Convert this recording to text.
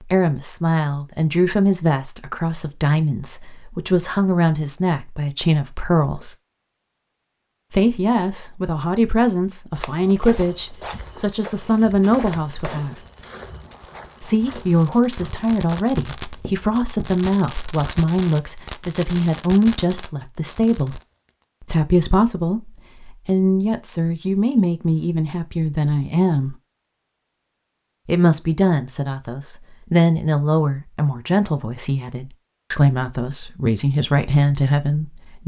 Aramis smiled and drew from his vest a cross of diamonds, which was hung around his neck by a chain of pearls. "Faith, yes, with a haughty presence, a fine equipage, such as the son of a noble house would have. See, your horse is tired already. He froths at the mouth, whilst mine looks as if he had only just left the stable." "It's happy as possible. And yet, sir, you may make me even happier than I am." "It must be done," said Athos. Then, in a lower and more gentle voice, he added, "exclaimed Athos, raising his right hand to heaven,